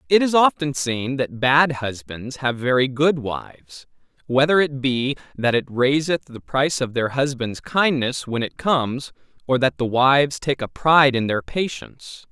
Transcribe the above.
It is often seen that bad husbands have very good wives, whether it be that it raiseth the price of their husband's kindness when it comes, or that the wives take a pride in their patience.